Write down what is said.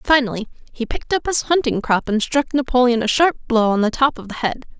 Finally, he picked up his hunting crop and struck Napoleon a sharp blow on the top of the head.